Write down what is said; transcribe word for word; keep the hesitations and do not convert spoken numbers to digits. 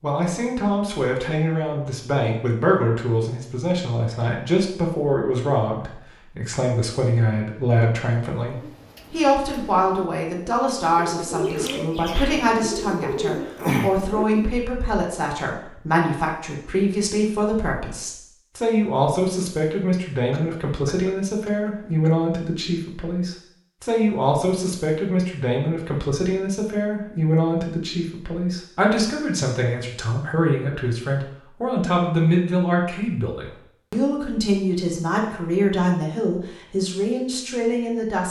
Well, I seen Tom Swift hanging around this bank with burglar tools in his possession last night, just before it was robbed, exclaimed the squinting-eyed lad triumphantly. He often whiled away the dullest hours of Sunday school by putting out his tongue at her or throwing paper pellets at her, manufactured previously for the purpose. So you also suspected Mister Damon of complicity in this affair? He went on to the chief of police. Say you also suspected Mister Damon of complicity in this affair? He went on to the chief of police. I've discovered something, answered Tom, hurrying up to his friend. We're on top of the Midville Arcade building. Mule continued his mad career down the hill, his range trailing in the dust.